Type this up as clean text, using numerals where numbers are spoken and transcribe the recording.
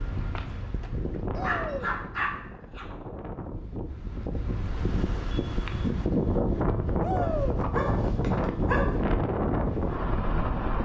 (no speech)